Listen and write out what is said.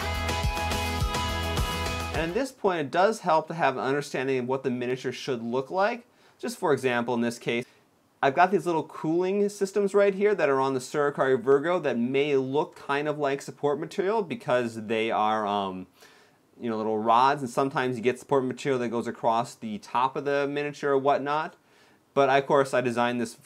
And at this point, it does help to have an understanding of what the miniature should look like. Just for example, in this case, I've got these little cooling systems right here that are on the Surikari Virgo that may look kind of like support material because they are you know, little rods, and sometimes you get support material that goes across the top of the miniature or whatnot. But of course, I designed this